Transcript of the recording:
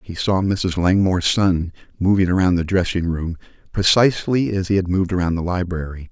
He saw Mrs. Langmore's son moving around the dressing room precisely as he had moved around the library.